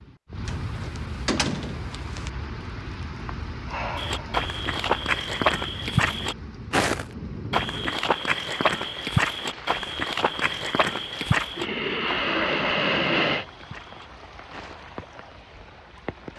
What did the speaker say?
(no speech)